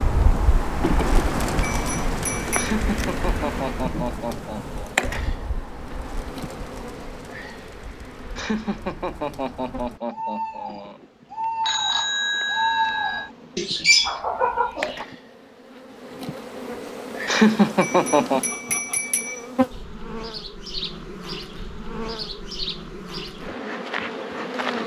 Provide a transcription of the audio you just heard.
(no speech)